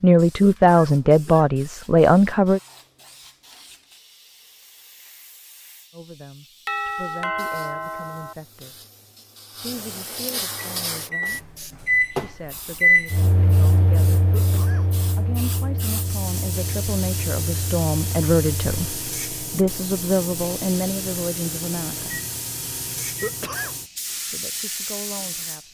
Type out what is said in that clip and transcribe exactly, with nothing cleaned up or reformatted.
Nearly two thousand dead bodies lay uncovered over them to prevent the air becoming infected. "Please, did you feel it as strongly as that?" she said, forgetting the subject altogether. Again, twice in this poem is the triple nature of the storm adverted to. This is observable in many of the religions of America. So that she should go alone, perhaps.